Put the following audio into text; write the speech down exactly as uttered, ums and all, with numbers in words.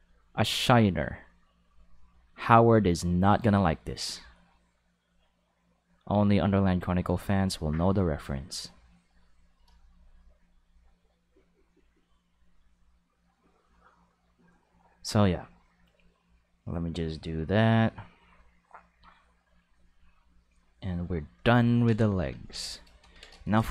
A shiner. Howard is not gonna like this. Only Underland Chronicle fans will know the reference. So yeah, let me just do that. And we're done with the legs. Now